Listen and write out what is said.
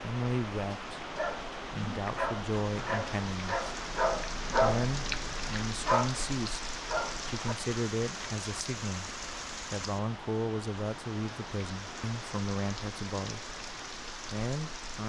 Emily wept in doubtful joy and tenderness. Then, when the strain ceased, she considered it as a signal that Valancourt was about to leave the prison for the ramparts above, and